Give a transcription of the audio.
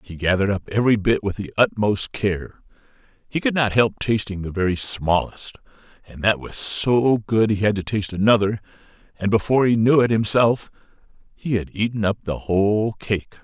He gathered up every bit with the utmost care. He could not help tasting the very smallest, and that was so good he had to taste another, and before he knew it himself, he had eaten up the whole cake.